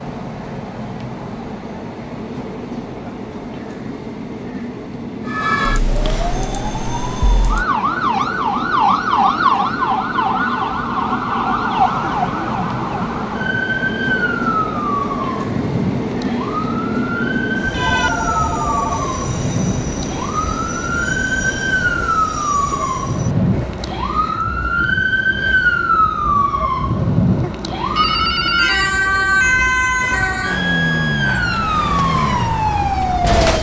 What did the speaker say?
(no speech)